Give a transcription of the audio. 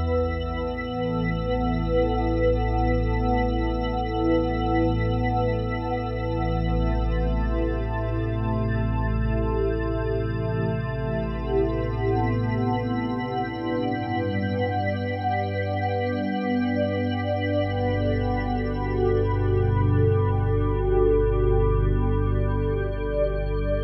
(no speech)